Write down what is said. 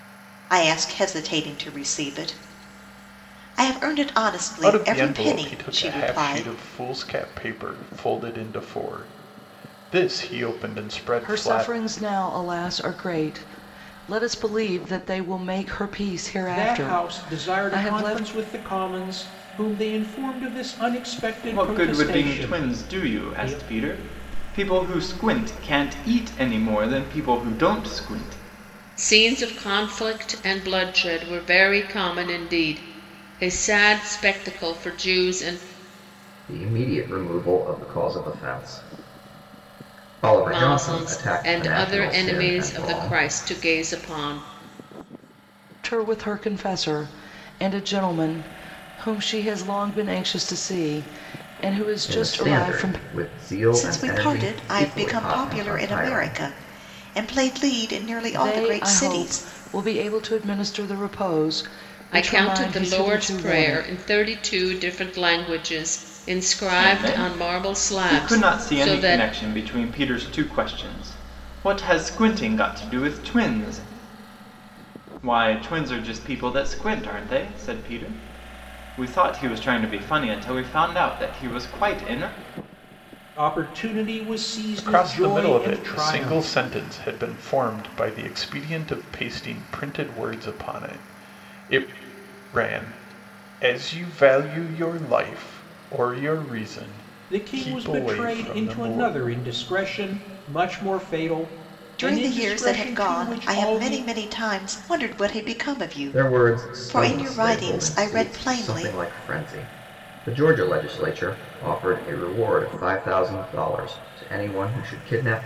I asked, hesitating to receive it. I have earned it honestly, every penny, she replied. Out of the envelope he took a half sheet of foolscap paper, folded into 4. This he opened and spread flat. Her sufferings now, alas, are great. Let us believe that they will make her peace hereafter. That house desired a conference with the Commons, whom they informed of this unexpected protestation. What good would being twins do you? Asked Peter. People who squint can't eat any more than people who don't squint. Scenes of conflict and bloodshed were very common indeed, a sad spectacle for Jews and the immediate removal of the cause of offense. Oliver Muslims and other enemies of the Christ to gaze upon. Her with her confessor and a gentleman whom she has long been anxious to see, and who has just arrived from... Since we parted, I've become popular in America, and played lead in nearly all the great cities. Will be able to administer the repose. I counted the Lord's Prayer in 32 different languages, inscribed on marble slabs. He could not see any connection between Peter's 2 questions. What has squinting got to do with twins? Why, twins are just people that squint, aren't they? Said Peter. We thought he was trying to be funny until we found out that he was quite in it. Opportunity was seized across the middle of it. A single sentence had been formed by the expedient of pasting printed words upon it. It ran, "As you value your life or your reason, the king was betrayed into another indiscretion, much more fatal. During the years that have gone, I have many times wondered what had become of you. Their words, for in your writings I read plainly something like frenzy. The Georgia legislature offered a reward of $5,000 to anyone who should kidnap